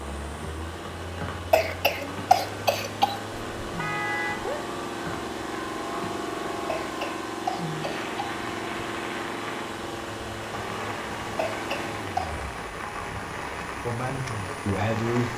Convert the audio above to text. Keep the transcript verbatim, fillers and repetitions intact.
Roman, you have